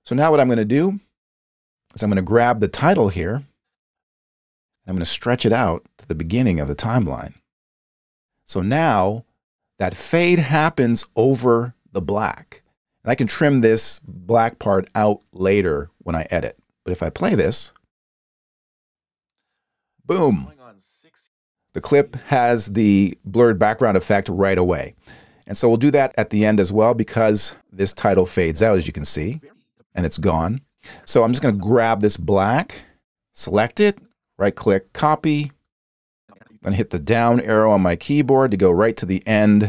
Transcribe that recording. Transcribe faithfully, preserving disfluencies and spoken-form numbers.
So now what I'm going to do is I'm going to grab the title here. I'm going to stretch it out to the beginning of the timeline. So now that fade happens over the black. And I can trim this black part out later when I edit. But if I play this, boom, the clip has the blurred background effect right away. And so we'll do that at the end as well because this title fades out, as you can see, and it's gone. So I'm just going to grab this black, select it, right-click, copy. I'm going to hit the down arrow on my keyboard to go right to the end